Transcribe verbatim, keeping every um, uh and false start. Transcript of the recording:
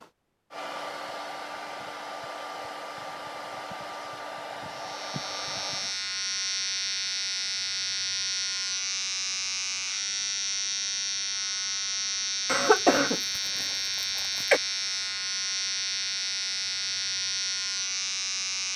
(no speech)